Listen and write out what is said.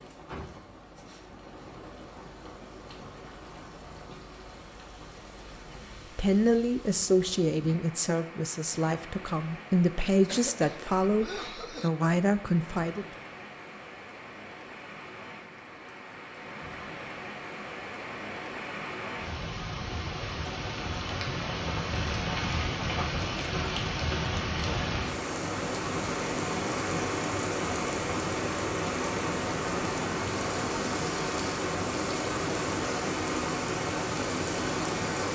Painfully associating itself with his life to come. In the pages that followed, the writer confided,